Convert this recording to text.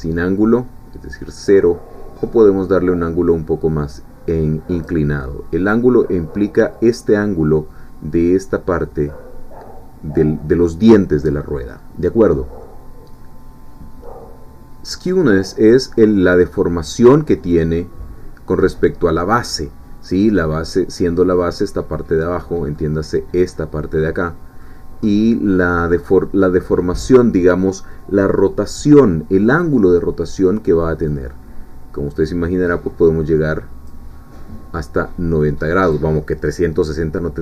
sin ángulo, es decir 0, o podemos darle un ángulo un poco más inclinado. El ángulo implica este ángulo de esta parte de los dientes de la rueda, ¿de acuerdo? Skewness es la deformación que tiene con respecto a la base, ¿sí? La base, siendo la base esta parte de abajo, entiéndase esta parte de acá, y la deformación, digamos, la rotación, el ángulo de rotación que va a tener. Como ustedes se imaginarán, pues podemos llegar hasta 90 grados, vamos, que 360 no